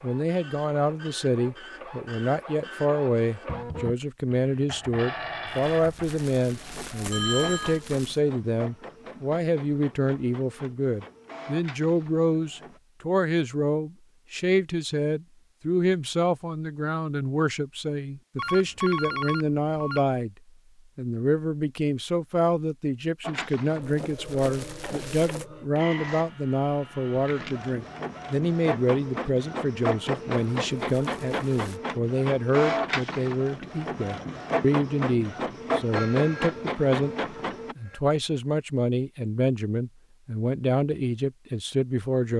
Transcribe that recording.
When they had gone out of the city, but were not yet far away, Joseph commanded his steward, "Follow after the men, and when you overtake them, say to them, 'Why have you returned evil for good?'" Then Job rose, tore his robe, shaved his head, threw himself on the ground, and worshipped, saying, "The fish too that were in the Nile died, and the river became so foul that the Egyptians could not drink its water, but dug round about the Nile for water to drink." Then he made ready the present for Joseph when he should come at noon, for they had heard that they were to eat there. Grieved indeed. So the men took the present, and twice as much money, and Benjamin, and went down to Egypt, and stood before Joseph.